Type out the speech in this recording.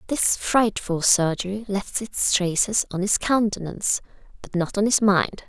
This frightful surgery left its traces on his countenance, but not on his mind.